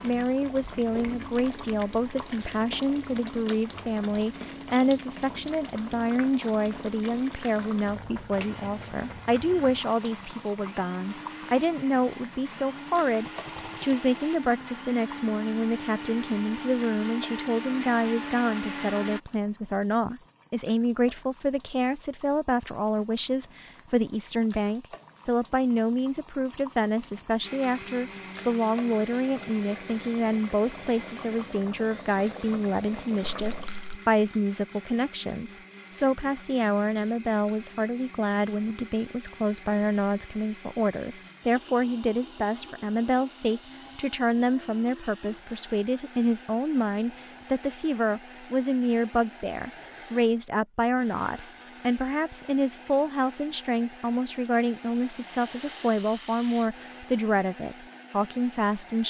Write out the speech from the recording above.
Mary was feeling a great deal both of compassion for the bereaved family and of affectionate, admiring joy for the young pair who knelt before the altar. "I do wish all these people were gone. I didn't know it would be so horrid." She was making the breakfast the next morning when the captain came into the room, and she told him Guy was gone to settle their plans with Arnaud. "Is Amy grateful for the care?" said Philip, "after all her wishes for the Eastern bank?" Philip by no means approved of Venice, especially after the long loitering at Munich, thinking that in both places there was danger of Guy's being led into mischief by his musical connections. So passed the hour, and Amabel was heartily glad when the debate was closed by Arnaud's coming for orders. Therefore he did his best for Amabel's sake to turn them from their purpose, persuaded in his own mind that the fever was a mere bugbear raised up by Arnaud, and perhaps in his full health and strength, almost regarding illness itself as a foible, far more the dread of it. Talking fast and